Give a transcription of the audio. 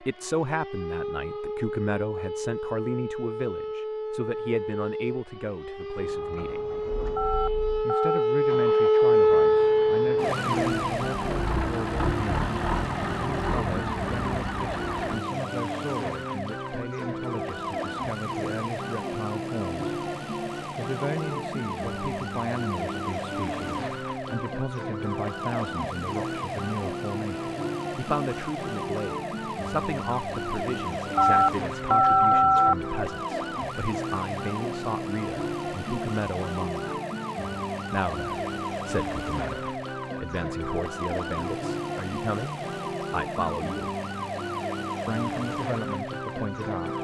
It so happened that night that Cucumetto had sent Carlini to a village, so that he had been unable to go to the place of meeting. Instead of rudimentary trilobites, I noticed that he used and some of those stories in which paleontologists have discovered the earliest reptile forms. The Devonian seas were peopled by animals of these species, and deposited them by thousands in the rocks of the Newer Formation. He found a truth in the glade, supping off the provisions exacted as contributions from the peasants, but his eye vainly sought Rita and Cucumetto among them. "Now then," said Cucumetto, advancing towards the other bandits, "are you coming? I follow you." Sprang from the development of the pointed arch,